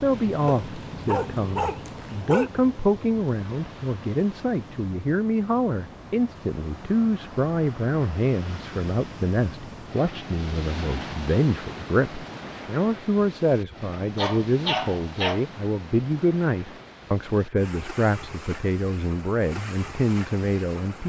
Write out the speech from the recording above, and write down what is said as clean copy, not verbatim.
Now be off, said Tom. Don't come poking around, or get in sight till you hear me holler. Instantly 2 spry brown hands from out the nest clutched me with a most vengeful grip. Now if you are satisfied that it is a cold day, I will bid you good night. Trunks were fed the scraps of potatoes and bread and tinned tomato and